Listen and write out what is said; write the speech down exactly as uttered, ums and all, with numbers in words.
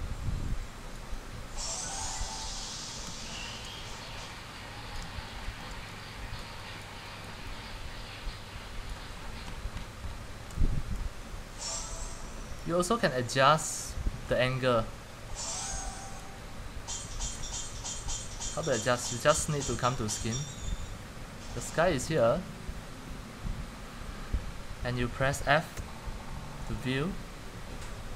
You also can adjust the angle. How to adjust? You just need to come to skin. The sky is here, and you press F to view.